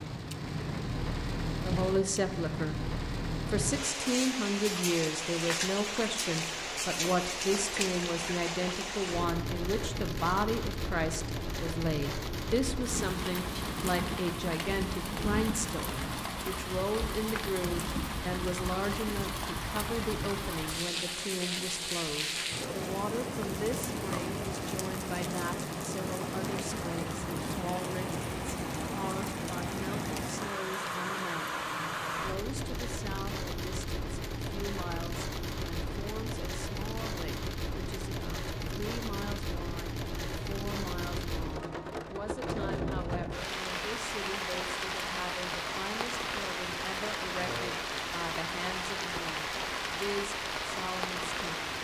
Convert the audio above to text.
The Holy Sepulchre. For 1,600 years there was no question but what this tomb was the identical one in which the body of Christ was laid. This was something like a gigantic grindstone, which rolled in the groove and was large enough to cover the opening when the tomb was closed. The water from this spring was joined by that of several other springs in small rivulets, caused by melting snows on the mountain. Close to the south, a distance of a few miles, and forms a small lake, which is about 3 miles wide and 4 miles long. There was a time, however, when this city boasted of having the finest building ever erected by the hands of man, viz. Solomon's Temple.